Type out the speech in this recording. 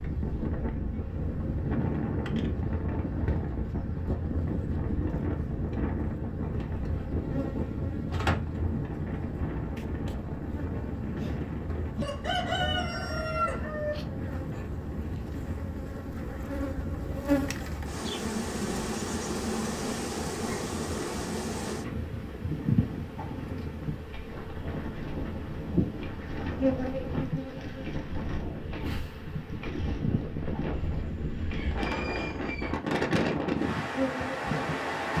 (no speech)